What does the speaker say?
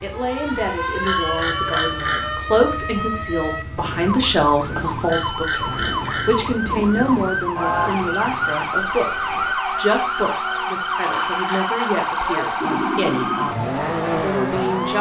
It lay embedded in the wall of the garden room, cloaked and concealed behind the shelves of a false bookcase, which contained no more than the simulacra of books, just books with titles that had never yet appeared on any honest book. They were being